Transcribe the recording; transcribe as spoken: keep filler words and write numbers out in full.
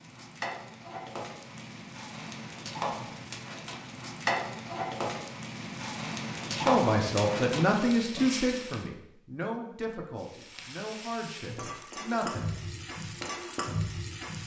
Show myself that nothing is too big for me. No difficulty, no hardship, nothing.